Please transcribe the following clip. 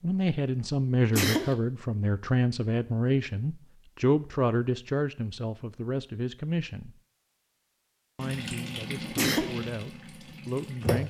When they had in some measure recovered from their trance of admiration, Job Trotter discharged himself of the rest of his commission. Wine being by this time poured out, Lowton drank